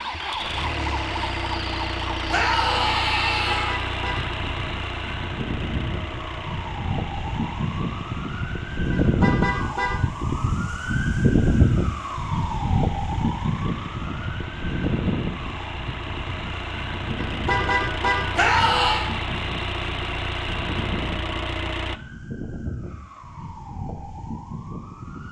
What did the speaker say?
(no speech)